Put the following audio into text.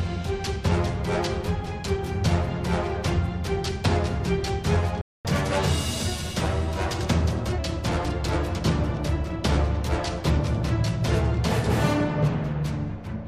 (no speech)